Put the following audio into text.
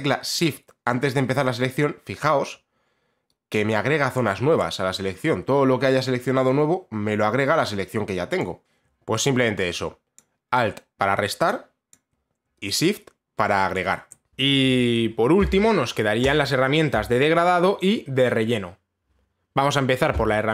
tecla Shift antes de empezar la selección, fijaos que me agrega zonas nuevas a la selección. Todo lo que haya seleccionado nuevo me lo agrega a la selección que ya tengo. Pues simplemente eso. Alt para restar y Shift para agregar. Y por último nos quedarían las herramientas de degradado y de relleno. Vamos a empezar por la herramienta